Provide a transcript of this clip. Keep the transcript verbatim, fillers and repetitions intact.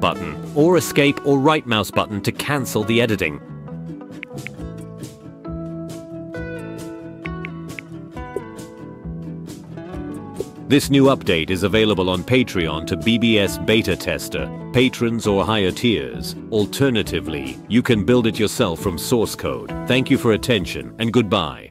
button, or escape or right mouse button to cancel the editing. This new update is available on Patreon to B B S beta tester, patrons or higher tiers. Alternatively, you can build it yourself from source code. Thank you for attention and goodbye.